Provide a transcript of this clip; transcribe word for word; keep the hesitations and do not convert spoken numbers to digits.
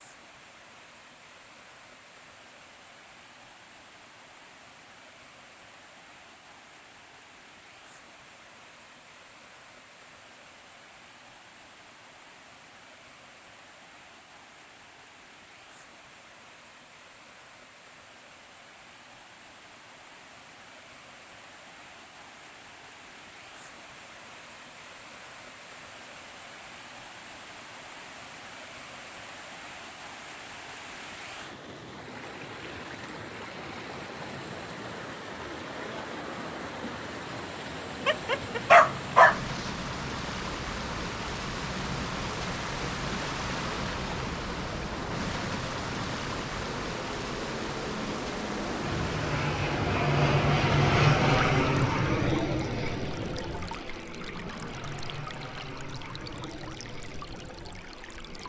(no speech)